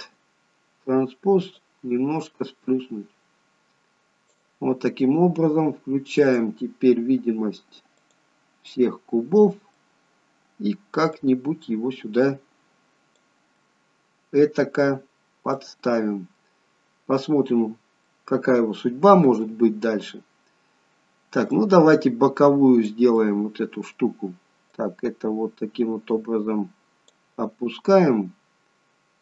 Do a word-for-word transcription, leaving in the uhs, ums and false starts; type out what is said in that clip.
транспоз немножко сплюснуть. Вот таким образом включаем теперь видимость всех кубов и как-нибудь его сюда этако подставим. Посмотрим, какая его судьба может быть дальше. Так, ну давайте боковую сделаем вот эту штуку. Так, это вот таким вот образом опускаем.